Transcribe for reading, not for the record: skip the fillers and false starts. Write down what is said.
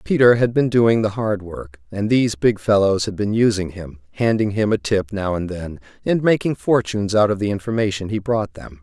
Peter had been doing the hard work, and these big fellows had been using him, handing him a tip now and then, and making fortunes out of the information he brought them.